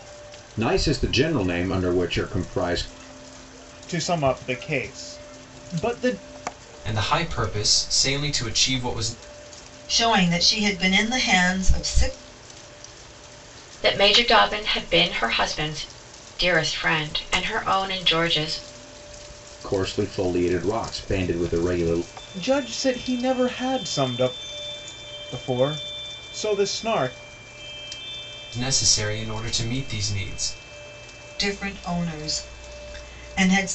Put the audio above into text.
Nice is the general name under which are comprised. To sum up the case. And the high purpose, sanely to achieve what was... Showing that she had been in the hands of 6... That Major Dobbin had been her husband's dearest friend, and her own and George's. Coarsely foliated rocks banded with irregular... Judge said he never had summed up before, so the snark... necessary in order to meet these needs. Different owners, and had